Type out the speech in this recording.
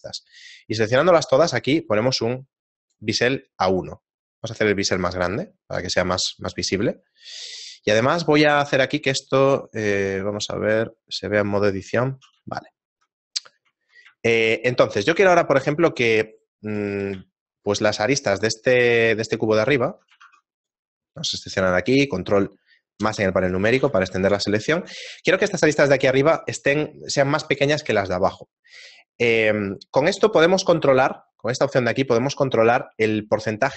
estas. Y seleccionándolas todas, aquí ponemos un bisel A1. Vamos a hacer el bisel más grande para que sea más visible. Y además voy a hacer aquí que esto, vamos a ver, se vea en modo edición. Vale. Entonces, yo quiero ahora, por ejemplo, que pues las aristas de este cubo de arriba, vamos a seleccionar aquí, control más en el panel numérico para extender la selección. Quiero que estas aristas de aquí arriba sean más pequeñas que las de abajo. Con esto podemos controlar, con esta opción de aquí, podemos controlar el porcentaje